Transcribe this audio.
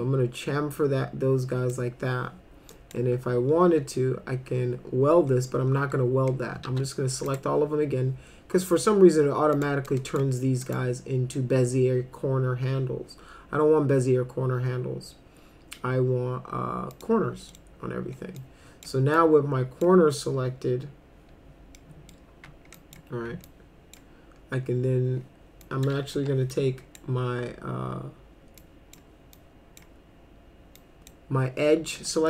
I'm going to chamfer those guys like that. And if I wanted to, I can weld this, but I'm not going to weld that. I'm just going to select all of them again, because for some reason it automatically turns these guys into Bezier corner handles. I don't want Bezier corner handles. I want corners on everything. So now with my corners selected, all right, I can then, I'm actually going to take my my edge select.